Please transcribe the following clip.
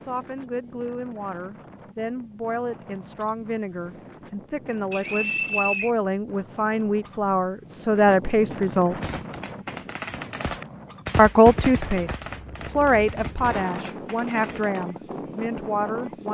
Soften good glue in water, then boil it in strong vinegar and thicken the liquid while boiling with fine wheat flour so that a paste results. Charcoal toothpaste. Chlorate of potash, 1/2 gram. Mint water,